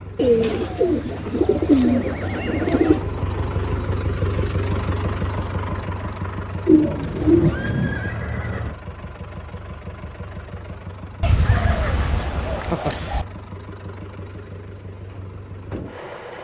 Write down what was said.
(no speech)